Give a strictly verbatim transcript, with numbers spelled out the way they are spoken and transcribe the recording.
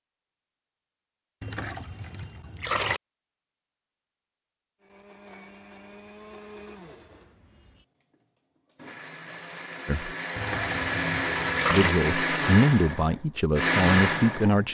Visuals, commanded by each of us falling asleep in our